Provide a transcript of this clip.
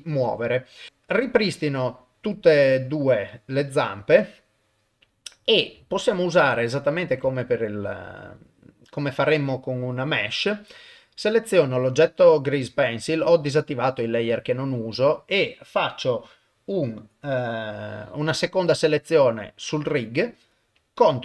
muovere. Ripristino tutte e due le zampe e possiamo usare esattamente come come faremmo con una mesh. Seleziono l'oggetto Grease Pencil, ho disattivato il layer che non uso e faccio una seconda selezione sul rig,